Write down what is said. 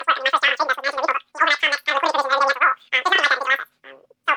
(no speech)